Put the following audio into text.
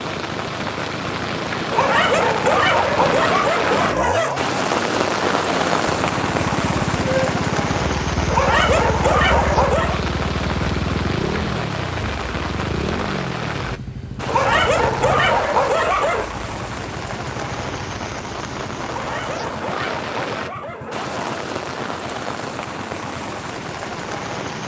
(no speech)